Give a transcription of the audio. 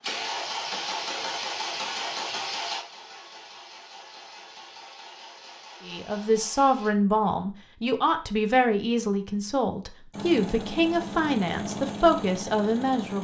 Of this sovereign balm, you ought to be very easily consoled. You, the king of finance, the focus of immeasurable